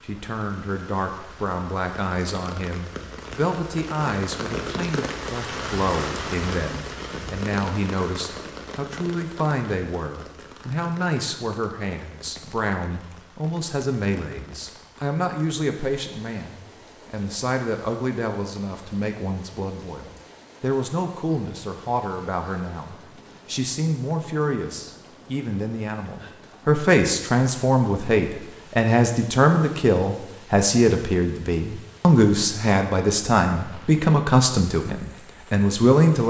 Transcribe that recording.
She turned her dark brown-black eyes on him, velvety eyes with a kind of flesh glow in them, and now he noticed how truly fine they were, and how nice were her hands, brown, almost as a Malay's. I am not usually a patient man, and the sight of that ugly devil is enough to make one's blood boil. There was no coolness or hauteur about her now. She seemed more furious even than the animal. Her face transformed with hate, and as determined to kill as he had appeared to be. Mongoose had by this time become accustomed to him, and was willing to